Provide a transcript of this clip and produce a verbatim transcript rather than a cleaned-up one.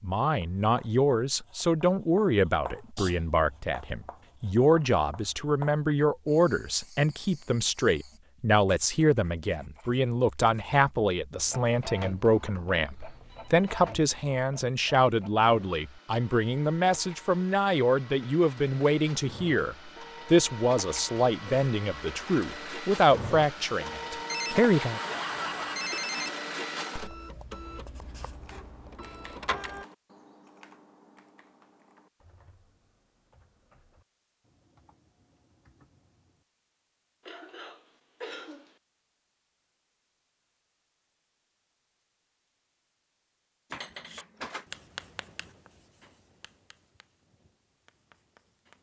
Mine, not yours, so don't worry about it, Brian barked at him. Your job is to remember your orders and keep them straight. Now let's hear them again. Brian looked unhappily at the slanting and broken ramp, then cupped his hands and shouted loudly, I'm bringing the message from Njord that you have been waiting to hear. This was a slight bending of the truth, without fracturing it. Carry that.